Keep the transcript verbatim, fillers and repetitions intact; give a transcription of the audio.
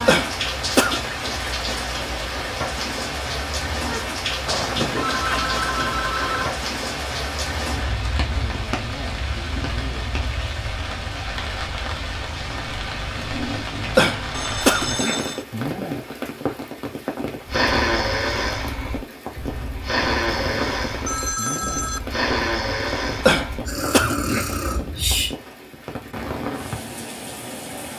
(no speech)